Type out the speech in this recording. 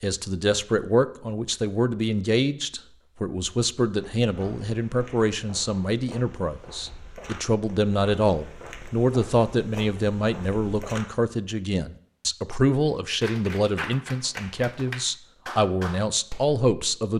as to the desperate work on which they were to be engaged, for it was whispered that Hannibal had in preparation some mighty enterprise. It troubled them not at all, nor the thought that many of them might never look on Carthage again. Approval of shedding the blood of infants and captives, I will renounce all hopes of